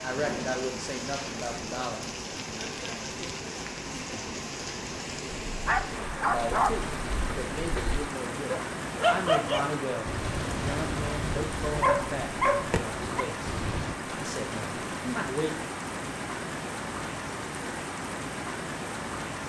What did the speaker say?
I reckon I wouldn't say nothing about the dollar. But maybe you're more good. I made Ronnie well. Young man, big bone and fat. I said, no, you might wait.